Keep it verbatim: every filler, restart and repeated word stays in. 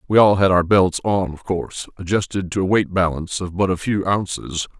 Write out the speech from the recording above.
We all had our belts on, of course, adjusted to a weight balance of but a few ounces,